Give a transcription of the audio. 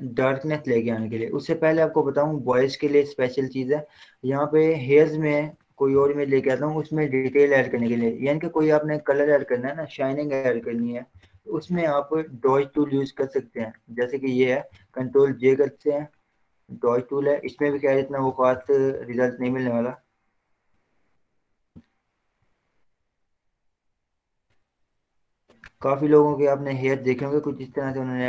Darkness लेके आने के लिए। उससे पहले आपको बताऊं बॉयज़ के लिए स्पेशल चीज़ है, यहाँ पे हेयर्स में कोई और इमेज लेके आता हूँ, उसमें डिटेल ऐड करने के लिए, यानी कि कोई आपने कलर ऐड करना है ना, शाइनिंग ऐड करनी है, तो उसमें आप डॉज टूल यूज़ कर सकते हैं। जैसे कि ये है, कंट्रोल जे करते हैं, डॉज टूल है, इसमें भी क्या इतना वो खास रिजल्ट नहीं मिलने वाला। काफ़ी लोगों के आपने हेयर देखे होंगे कुछ इस तरह से उन्होंने